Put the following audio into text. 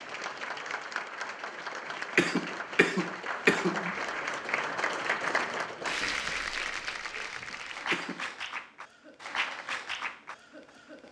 (no speech)